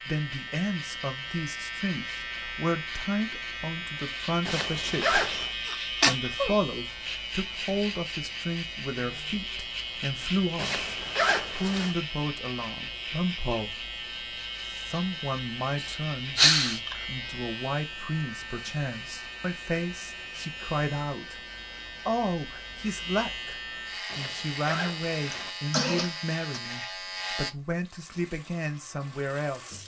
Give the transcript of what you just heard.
Then the ends of these strings were tied onto the front of the ship, and the swallows took hold of the strings with their feet and flew off, pulling the boat along. Bumpo, someone might turn thee into a white prince perchance. My face, she cried out, "Oh, he's black!" And she ran away and wouldn't marry me, but went to sleep again somewhere else.